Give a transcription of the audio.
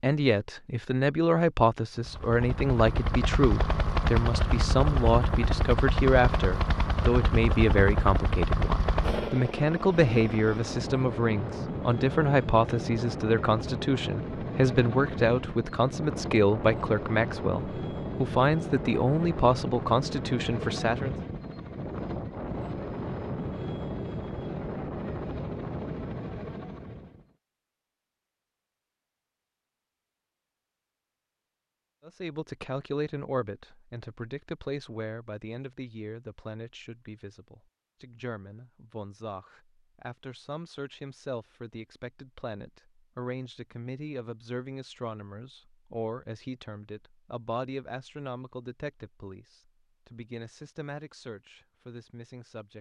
And yet, if the nebular hypothesis or anything like it be true, there must be some law to be discovered hereafter, though it may be a very complicated one. The mechanical behavior of a system of rings, on different hypotheses as to their constitution, has been worked out with consummate skill by Clerk Maxwell, who finds that the only possible constitution for Saturn's thus able to calculate an orbit and to predict a place where, by the end of the year, the planet should be visible. German, von Zach, after some search himself for the expected planet, arranged a committee of observing astronomers, or, as he termed it, a body of astronomical detective police, to begin a systematic search for this missing subject.